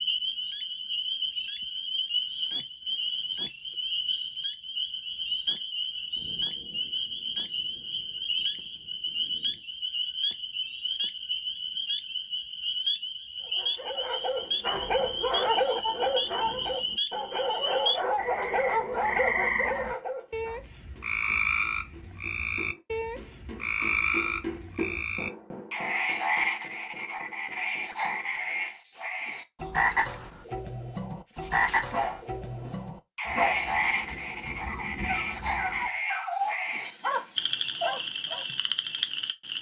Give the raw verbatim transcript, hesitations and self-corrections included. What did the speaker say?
(no speech)